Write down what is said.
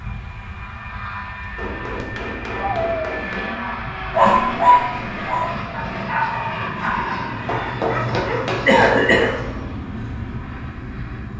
(no speech)